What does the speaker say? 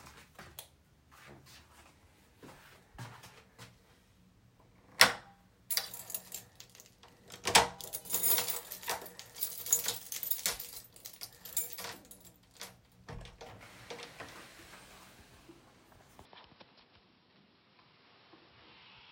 (no speech)